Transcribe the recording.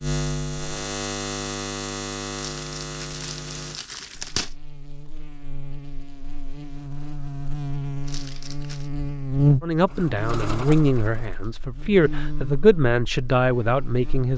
running up and down and wringing her hands for fear that the good man should die without making his